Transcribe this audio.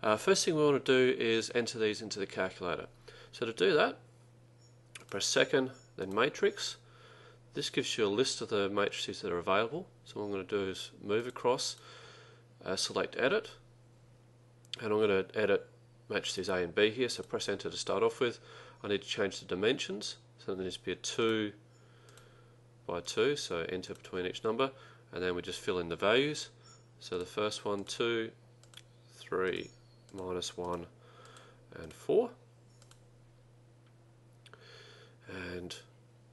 First thing we want to do is enter these into the calculator. So to do that, press second, then matrix. This gives you a list of the matrices that are available. So what I'm going to do is move across, select edit, and I'm going to edit matrices A and B here, so press enter to start off with. I need to change the dimensions, so there needs to be a 2 by 2, so enter between each number, and then we just fill in the values. So the first one, 2, 3, -1, and 4. And